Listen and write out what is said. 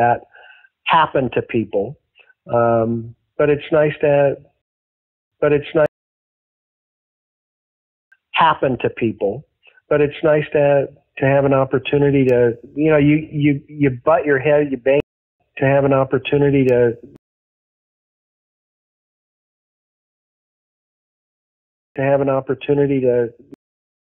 that happen to people. But it's nice to happen to people. But it's nice to have an opportunity to, you butt your head, you bang, to have an opportunity to have an opportunity to